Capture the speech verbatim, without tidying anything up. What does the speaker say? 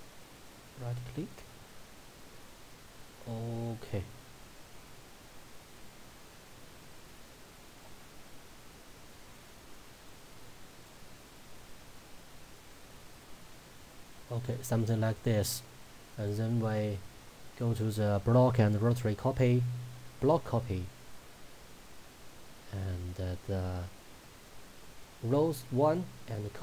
right click. Okay. Okay, something like this. And then we go to the block and rotary copy, block copy, and uh, the rows one and